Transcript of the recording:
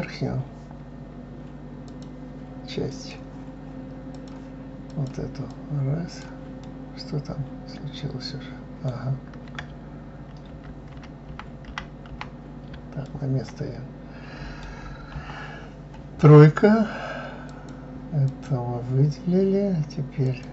верхнюю часть. Вот эту. Раз. Что там случилось уже? Ага. Так, на место ее. Тройка. Этого выделили. Теперь